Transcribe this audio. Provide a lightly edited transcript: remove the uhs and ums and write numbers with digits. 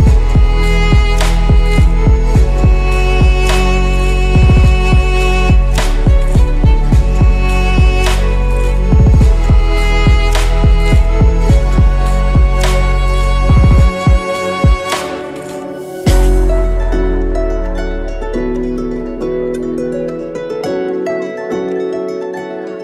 (no speech)